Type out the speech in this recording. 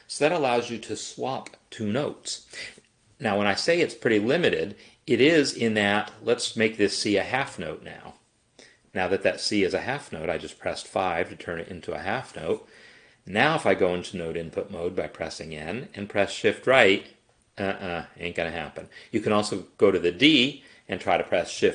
So that allows you to swap two notes. Now, when I say it's pretty limited, it is in that, let's make this C a half note now. Now that C is a half note, I just pressed 5 to turn it into a half note. Now if I go into note input mode by pressing N and press Shift right, ain't gonna happen. You can also go to the D and try to press Shift